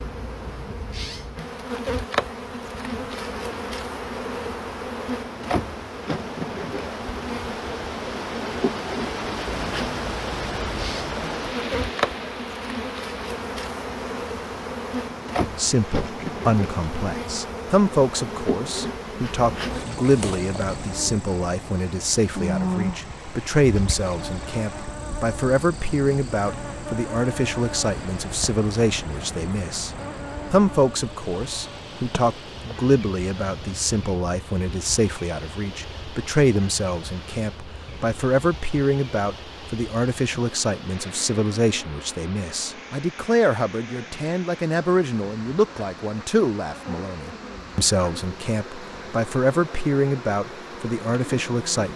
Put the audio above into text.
Simple, uncomplex. Some folks, of course, who talk glibly about the simple life when it is safely out of reach, betray themselves in camp by forever peering about for the artificial excitements of civilization which they miss. Some folks, of course, who talk glibly about the simple life when it is safely out of reach, betray themselves in camp by forever peering about for the artificial excitements of civilization which they miss. I declare, Hubbard, you're tanned like an aboriginal, and you look like one too, laughed Maloney. Themselves in camp by forever peering about for the artificial excitement